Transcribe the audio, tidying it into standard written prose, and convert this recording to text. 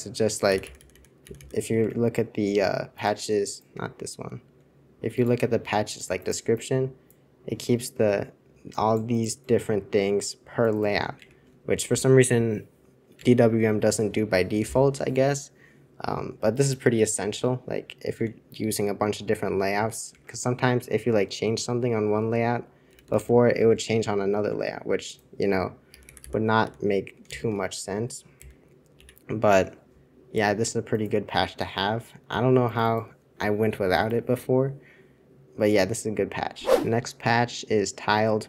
So just like if you look at the patches, not this one, if you look at the patches like description, it keeps all these different things per layout, which for some reason DWM doesn't do by default, I guess. But this is pretty essential, like if you're using a bunch of different layouts, because sometimes if you like change something on one layout, before it would change on another layout, which, you know, would not make too much sense. But yeah, this is a pretty good patch to have. I don't know how I went without it before, but yeah, this is a good patch. Next patch is tiled